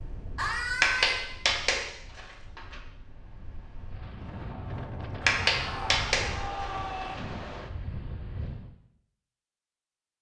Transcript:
(no speech)